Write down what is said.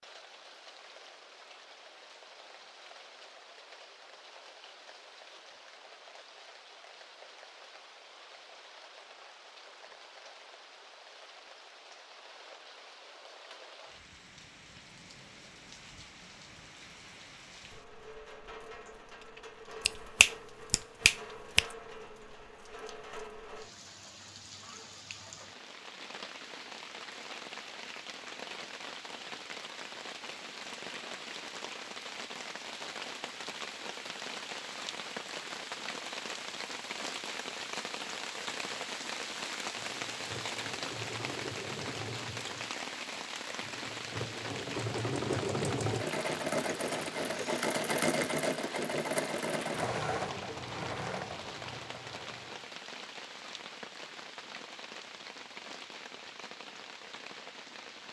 (no speech)